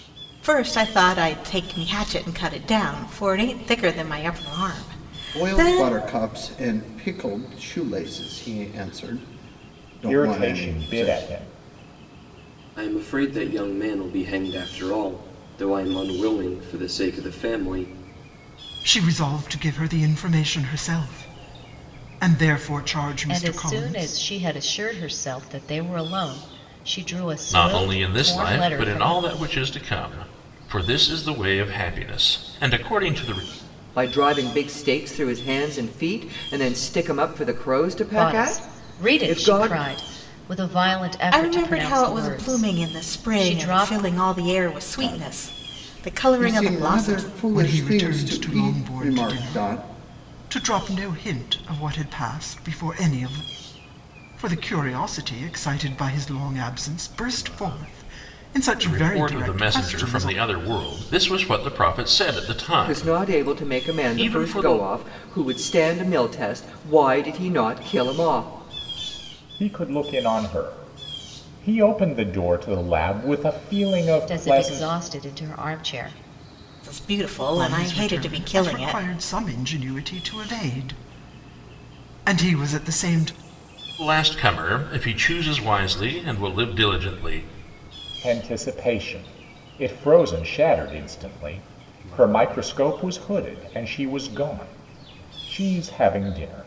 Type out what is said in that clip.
First I thought I'd take me hatchet and cut it down, for it ain't thicker than my upper arm. Boiled buttercups and pickled shoelaces, he answered. Irritation bit at him. I am afraid that young man will be hanged after all, though I am unwilling for the sake of the family. She resolved to give her the information herself, and therefore charge Mr. Collins. And as soon as she had assured herself that they were alone, she drew a swift, not only in this life, but in all that which is to come. For this is the way of happiness, and according to the... By driving big stakes through his hands and feet, and then stick them up for the crows to peck at? Read it, she cried, with a violent effort to pronounce the words. I remembered how it was blooming in the spring and filling all the air with sweetness. The coloring of the blossoms. When he returned to Longbourn to dinner, to drop no hint of what had passed before any of them. For the curiosity excited by his long absence burst forth in such very direct report of the messenger from the other world. This was what the prophet said at the time. He was not able to make a man the first go-off who would stand a mill test. Why did he not kill him off? He could look in on her. He opened the door to the lab with a feeling of pleasant... exhausted into her armchair. It was beautiful, and I hated to be killing it. It required some ingenuity to evade. And he was at the same time... Last comer, if he chooses wisely and will live diligently. Anticipation. It froze and shattered instantly. Her microscope was hooded, and she was gone. She's having dinner.